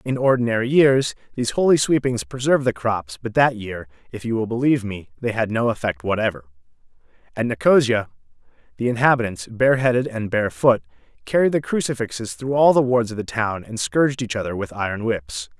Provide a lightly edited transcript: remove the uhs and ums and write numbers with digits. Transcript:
In ordinary years, these holy sweepings preserve the crops, but that year, if you will believe me, they had no effect whatever. At Nicosia, the inhabitants, bareheaded and barefoot, carried the crucifixes through all the wards of the town and scourged each other with iron whips.